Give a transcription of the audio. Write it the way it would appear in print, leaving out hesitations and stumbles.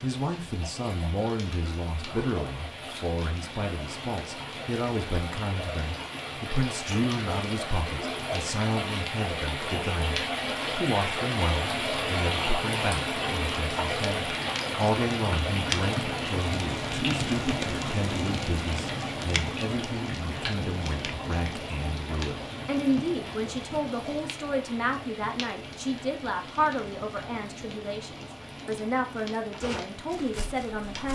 His wife and son mourned his loss bitterly, for in spite of his faults, he had always been kind to them. The prince drew them out of his pocket and silently handed them to the giant. He washed them well, and then put them back in the prince's head. All day long he drank till he was too stupid to attend to his business, and everything in the kingdom went wreck and ruin. And indeed, when she told the whole story to Matthew that night, she did laugh heartily over Anne's tribulations. It was enough for another dinner and told me to set it on the counter.